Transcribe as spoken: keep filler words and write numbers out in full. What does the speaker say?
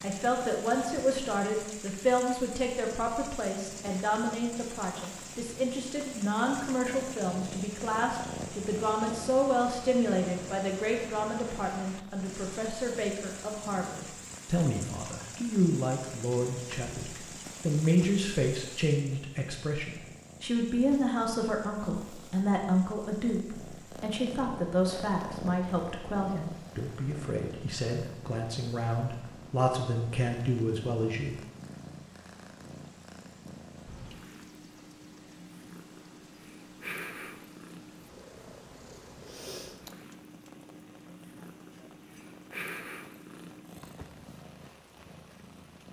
I felt that once it was started, the films would take their proper place and dominate the project. Disinterested, non-commercial films to be classed with the drama so well stimulated by the great drama department under Professor Baker of Harvard. Tell me, Father, do you like Lord Chadwick? The Major's face changed expression. She would be in the house of her uncle, and that uncle a dupe, and she thought that those facts might help to quell him. Don't be afraid, he said, glancing round. Lots of them can't do as well as you.